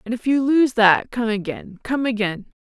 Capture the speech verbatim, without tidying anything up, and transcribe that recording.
And if you lose that, come again, come again.